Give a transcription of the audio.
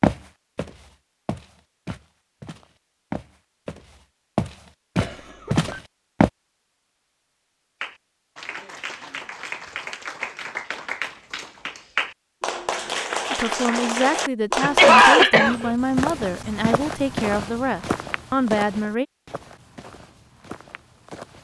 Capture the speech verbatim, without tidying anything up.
Perform exactly the task imposed on me by my mother, and I will take care of the rest. On bad Marie.